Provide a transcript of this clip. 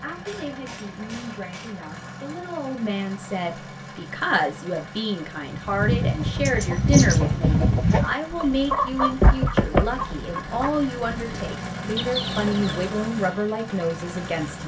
After they had eaten and drank enough, the little old man said, "Because you have been kind-hearted and shared your dinner with me, I will make you in future lucky in all you undertake." Finger funny wiggling rubber-like noses against him.